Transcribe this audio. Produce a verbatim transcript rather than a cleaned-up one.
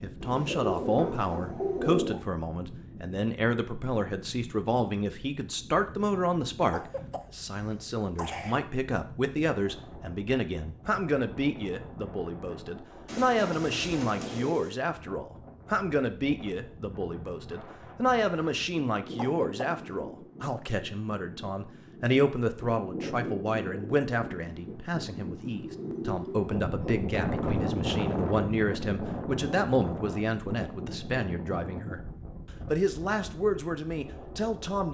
If Tom shut off all power, coasted for a moment, and then ere the propeller had ceased revolving, if he could start the motor on the spark, the silent cylinders might pick up with the others and begin again. "I'm gonna beat you," the bully boasted, "and I haven't a machine like yours after all. I'm gonna beat you," the bully boasted, "and I haven't a machine like yours after all." "I'll catch him," muttered Tom, and he opened the throttle a trifle wider and went after Andy, passing him with ease. Tom opened up a big gap between his machine and the one nearest him, which at that moment was the Antoinette with the Spaniard driving her. But his last words were to me, "Tell Tom